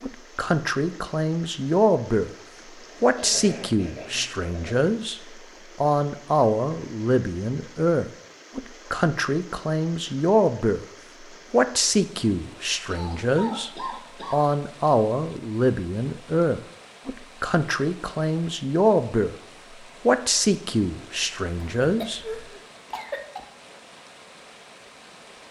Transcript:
What country claims your birth? What seek you, strangers, on our Libyan earth? What country claims your birth? What seek you, strangers, on our Libyan earth? What country claims your birth? What seek you, strangers?